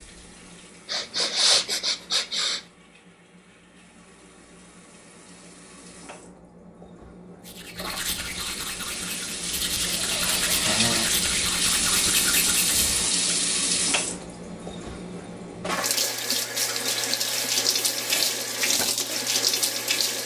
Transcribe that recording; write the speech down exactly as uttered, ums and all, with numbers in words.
(no speech)